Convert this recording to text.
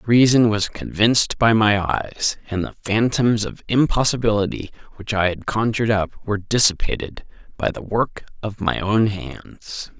Reason was convinced by my eyes, and the phantoms of impossibility which I had conjured up were dissipated by the work of my own hands.